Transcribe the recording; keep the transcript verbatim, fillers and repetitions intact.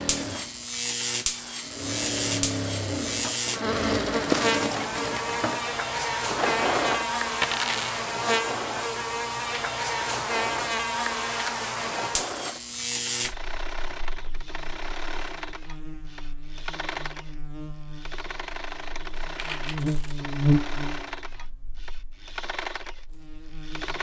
(no speech)